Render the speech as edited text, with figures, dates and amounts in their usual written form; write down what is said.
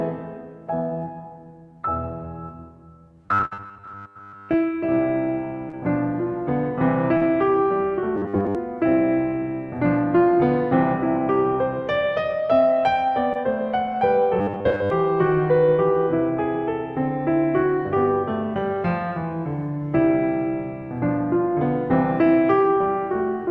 (no speech)